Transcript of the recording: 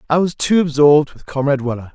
I was too absorbed with Comrade Weller.